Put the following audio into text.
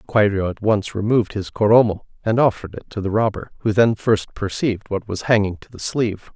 Quairo at once removed his coromo and offered it to the robber, who then first perceived what was hanging to the sleeve.